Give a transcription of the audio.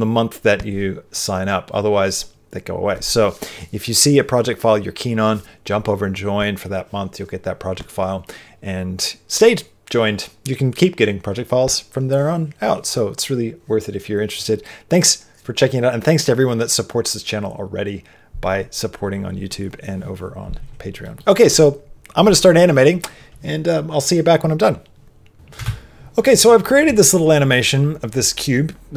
the month that you sign up. Otherwise, they go away. So if you see a project file you're keen on, jump over and join for that month. You'll get that project file and stay joined. You can keep getting project files from there on out. So it's really worth it if you're interested. Thanks for checking it out. And thanks to everyone that supports this channel already by supporting on YouTube and over on Patreon. Okay, so I'm going to start animating, and I'll see you back when I'm done. Okay, so I've created this little animation of this cube.